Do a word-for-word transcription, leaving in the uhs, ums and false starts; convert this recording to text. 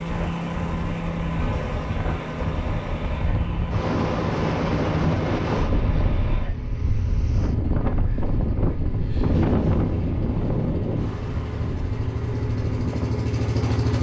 (no speech)